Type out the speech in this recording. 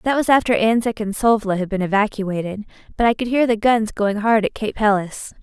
That was after Anzac and Suvla had been evacuated, but I could hear the guns going hard at Cape Helles.